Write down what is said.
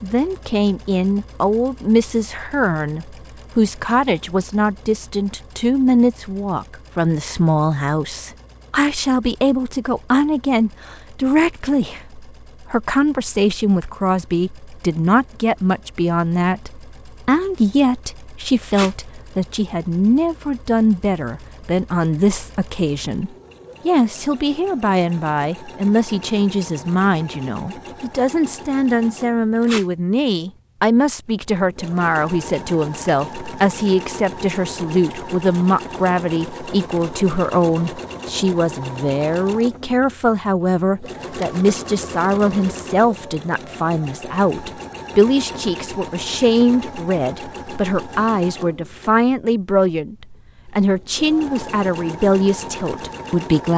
Then came in old Mrs. Hearn, whose cottage was not distant 2 minutes' walk from the small house. "I shall be able to go on again directly." Her conversation with Crosbie did not get much beyond that, and yet she felt that she had never done better than on this occasion. "Yes, he'll be here by and by, unless he changes his mind, you know. He doesn't stand on ceremony with me. I must speak to her tomorrow," he said to himself, as he accepted her salute with a mock gravity equal to her own. She was very careful, however, that Mr. Cyril himself did not find this out. Billy's cheeks were a shamed red, but her eyes were defiantly brilliant, and her chin was at a rebellious tilt. "Would be glad